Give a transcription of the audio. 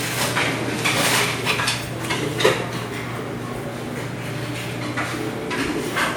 (no speech)